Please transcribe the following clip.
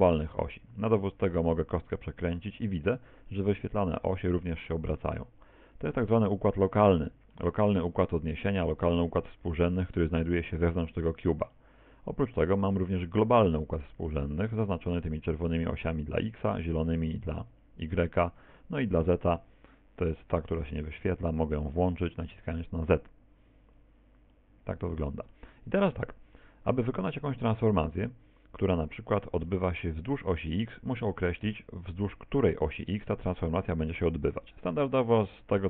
aktualnych osi. Na dowód tego mogę kostkę przekręcić i widzę, że wyświetlane osie również się obracają. To jest tak zwany układ lokalny. Lokalny układ odniesienia, lokalny układ współrzędnych, który znajduje się wewnątrz tego cube'a. Oprócz tego mam również globalny układ współrzędnych, zaznaczony tymi czerwonymi osiami dla x, zielonymi dla y, no i dla z. To jest ta, która się nie wyświetla, mogę ją włączyć naciskając na z. Tak to wygląda. I teraz tak, aby wykonać jakąś transformację, która na przykład odbywa się wzdłuż osi x, muszę określić, wzdłuż której osi x ta transformacja będzie się odbywać. Standardowo z tego,